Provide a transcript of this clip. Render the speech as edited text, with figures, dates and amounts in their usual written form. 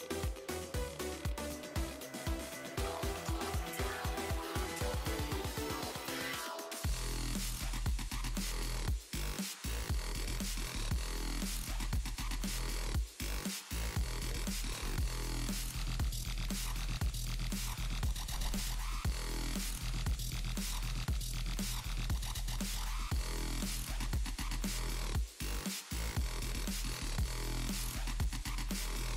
(no speech)